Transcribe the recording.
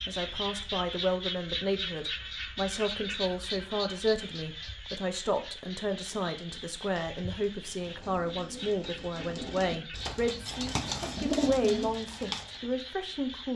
As I passed by the well-remembered neighbourhood, my self-control so far deserted me that I stopped and turned aside into the square in the hope of seeing Clara once more before I went away. Bread soup, give away long since, the refreshing cool